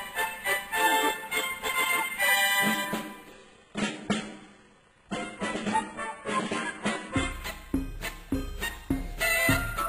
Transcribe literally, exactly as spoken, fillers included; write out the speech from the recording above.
(no speech)